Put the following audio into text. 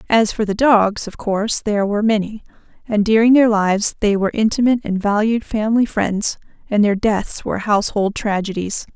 As for the dogs, of course, there were many, and during their lives they were intimate and valued family friends, and their deaths were household tragedies.